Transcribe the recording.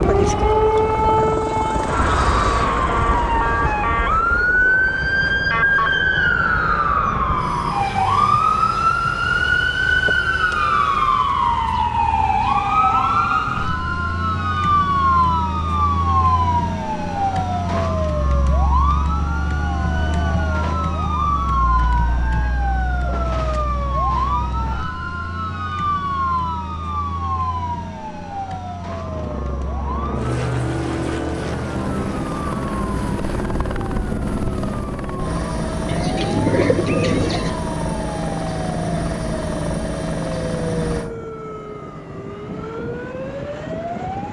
(no speech)